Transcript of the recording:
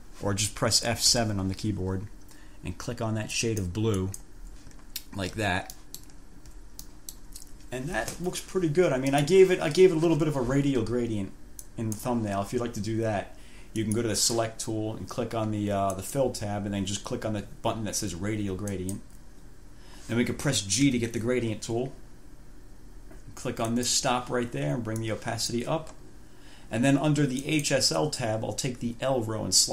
or just press F7 on the keyboard and click on that shade of blue like that. And that looks pretty good. I mean, I gave it a little bit of a radial gradient in the thumbnail. If you'd like to do that, you can go to the Select tool and click on the Fill tab, and then just click on the button that says Radial Gradient. Then we can press G to get the Gradient tool. Click on this stop right there and bring the opacity up. And then under the HSL tab, I'll take the L row and slide